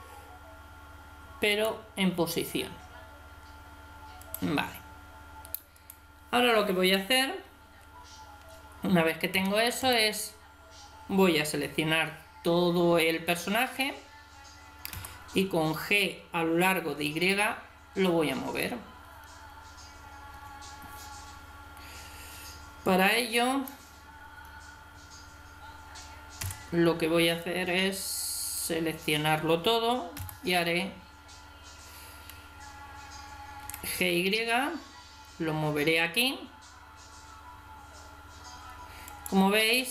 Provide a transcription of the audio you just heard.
pero en posición. Vale. Ahora lo que voy a hacer, una vez que tengo eso, es voy a seleccionar todo el personaje y con G a lo largo de Y lo voy a mover. Para ello lo que voy a hacer es seleccionarlo todo y haré GY, lo moveré aquí. Como veis,